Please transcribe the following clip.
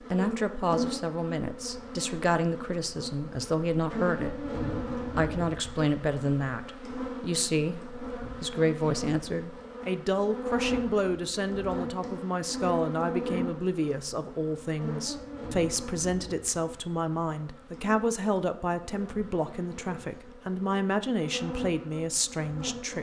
And after a pause of several minutes, disregarding the criticism as though he had not heard it, "I cannot explain it better than that. You see," his grave voice answered. A dull, crushing blow descended on the top of my skull, and I became oblivious of all things. A face presented itself to my mind. The cab was held up by a temporary block in the traffic, and my imagination played me a strange trick.